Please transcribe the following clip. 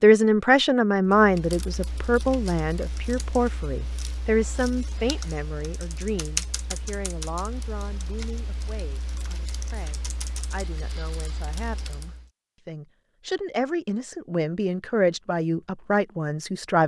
There is an impression on my mind that it was a purple land of pure porphyry. There is some faint memory or dream of hearing a long-drawn booming of waves on its crags. I do not know whence I have them. Shouldn't every innocent whim be encouraged by you upright ones who strive